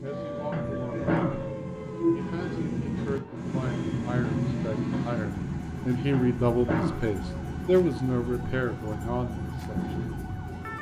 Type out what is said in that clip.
As he walked along, Gehazi incurred to find iron studding iron, and he redoubled his pace. There was no repair going on in this section.